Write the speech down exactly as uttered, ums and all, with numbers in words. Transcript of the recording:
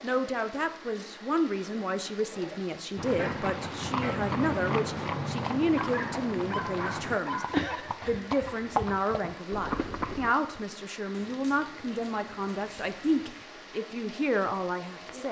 No doubt that was one reason why she received me as she did, but she had another which she communicated to me in the plainest terms, the difference in our rank of life. Out, Mister Sherman, you will not condemn my conduct, I think, if you hear all I have to say.